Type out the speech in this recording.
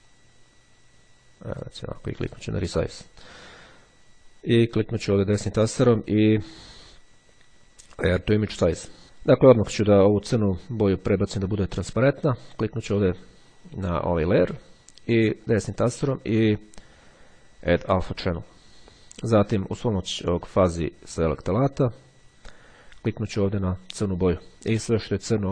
Znači ovako, i kliknut ću na resize. I kliknut ću ovdje desnim tasterom i add to image size. Dakle, odmah ću da ovu crnu boju prebacim da bude transparentna. Kliknut ću ovdje na ovaj layer i desnim tasterom i add alpha channel. Zatim u svom fazi select alata kliknut ću ovdje na crnu boju i sve što je crno